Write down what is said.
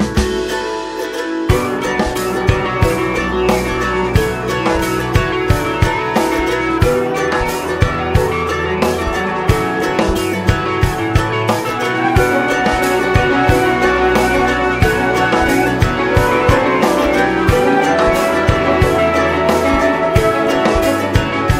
(no speech)